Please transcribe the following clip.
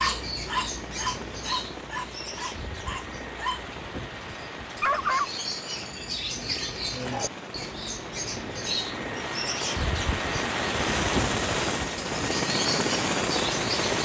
(no speech)